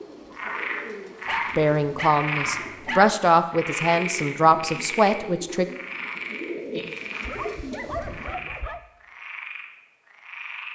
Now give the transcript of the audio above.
Bearing calmness, brushed off with his hands some drops of sweat, which triggered.